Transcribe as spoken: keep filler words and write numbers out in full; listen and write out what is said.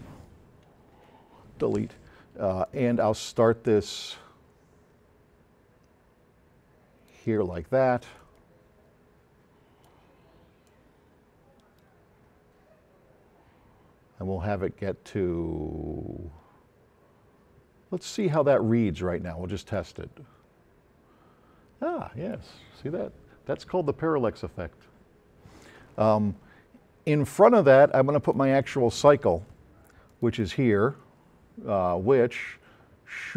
delete, uh, and I'll start this here like that. And we'll have it get to, let's see how that reads right now. We'll just test it. Ah, yes, see that? That's called the parallax effect. Um, in front of that, I'm going to put my actual cycle, which is here, uh, which